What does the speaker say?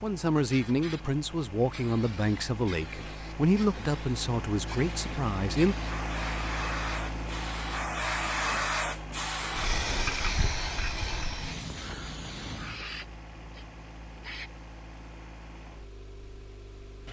One summer's evening, the prince was walking on the banks of a lake when he looked up and saw to his great surprise